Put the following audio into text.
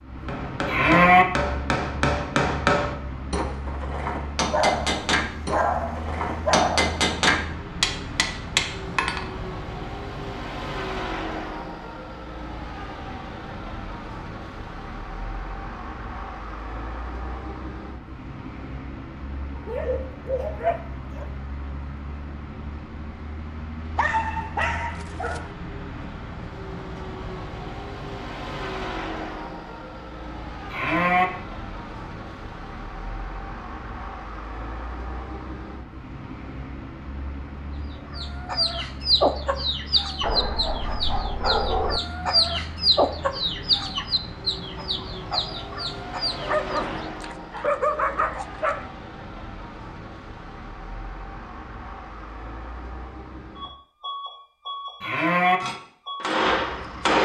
(no speech)